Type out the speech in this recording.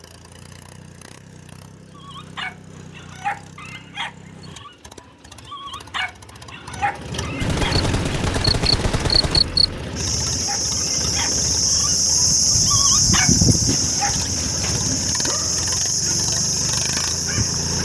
(no speech)